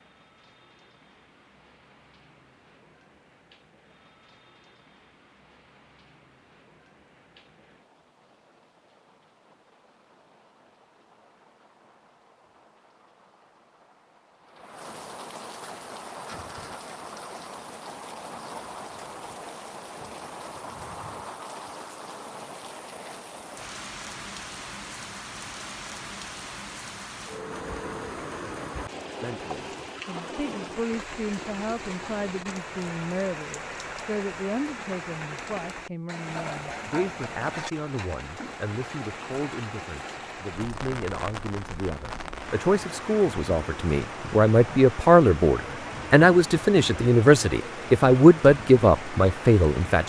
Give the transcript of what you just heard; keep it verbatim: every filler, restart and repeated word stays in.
The secret police team for help implied that he was being murdered, so that the Undertaker and his wife came running in. Gazed with apathy on the one, and listened with cold indifference to the reasoning and arguments of the other. A choice of schools was offered to me, where I might be a parlor boarder, and I was to finish at the university if I would but give up my fatal infatuation.